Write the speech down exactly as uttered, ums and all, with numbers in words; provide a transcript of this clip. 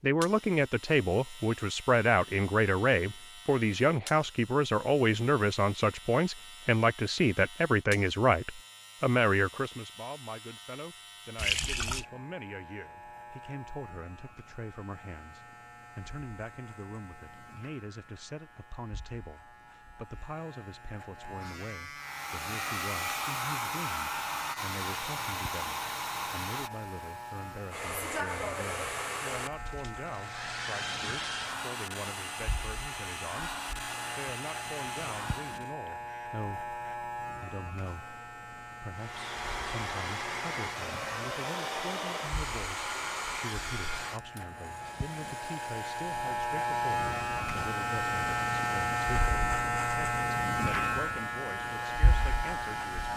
They were looking at the table, which was spread out in great array, for these young housekeepers are always nervous on such points, and like to see that everything is right. "A merrier Christmas, Bob, my good fellow, than I have given you for many a year." He came toward her and took the tray from her hands, and turning back into the room with it, made as if to set it upon his table. But the piles of his pamphlets were in the way, for here she was, in his room, and they were talking together, and little by little her embarrassment was wearing away. "They are not torn down," cried Scrooge, folding one of his bed curtains in his arms. "They are not torn down, wings and all." "Oh, I don't know. Perhaps, sometimes, I will tell." And with a little quaver in her voice, she repeated obstinately. Then with the tea tray still held straight before her, the little dressmaker explained to her. But his broken voice would scarcely answer to his